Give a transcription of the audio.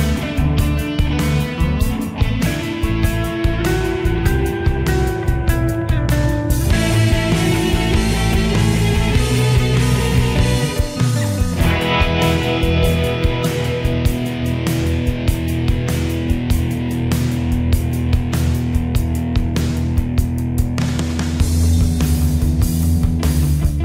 (no speech)